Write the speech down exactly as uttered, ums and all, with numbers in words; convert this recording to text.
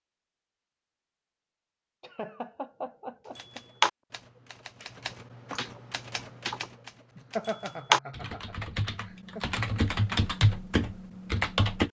(no speech)